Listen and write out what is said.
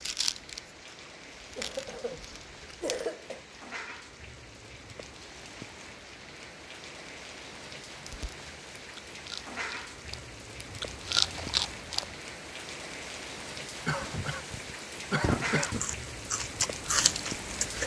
(no speech)